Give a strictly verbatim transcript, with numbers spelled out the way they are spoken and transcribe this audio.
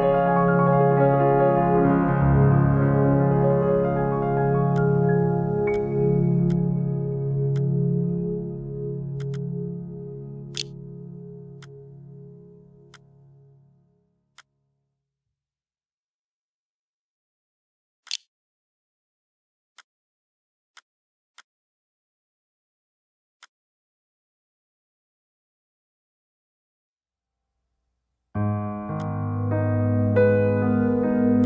(no speech)